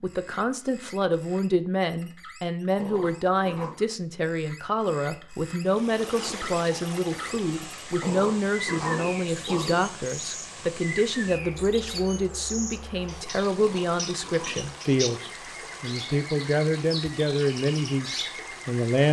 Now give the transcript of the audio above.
With the constant flood of wounded men, and men who were dying of dysentery and cholera, with no medical supplies and little food, with no nurses and only a few doctors, the condition of the British wounded soon became terrible beyond description. Fields, and the people gathered them together in many heaps, and the land